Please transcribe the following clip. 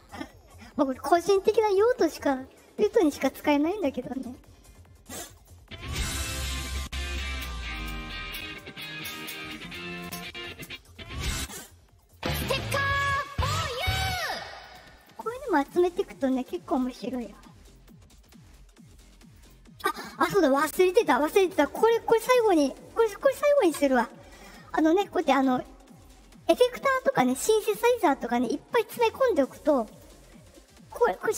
僕個人的な用途しかペットにしか使えないんだけどね。こういうのも集めていくとね結構面白いよ。あ、そうだ、忘れてた。これ最後に、これ最後にするわ。こうやってエフェクターとかね、シンセサイザーとかね、いっぱい詰め込んでおくと、これ